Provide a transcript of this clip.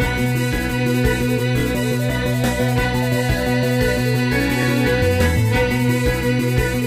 (no speech)